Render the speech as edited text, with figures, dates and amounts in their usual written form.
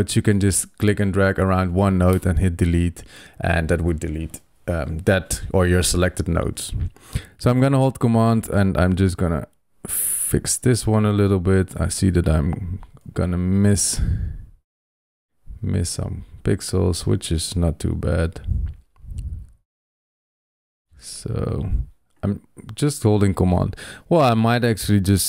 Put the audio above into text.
But you can just click and drag around one node and hit delete, and that would delete that or your selected nodes. So I'm gonna hold Command and I'm just gonna fix this one a little bit. I see that I'm gonna miss some pixels, which is not too bad. So I'm just holding Command. Well, I might actually just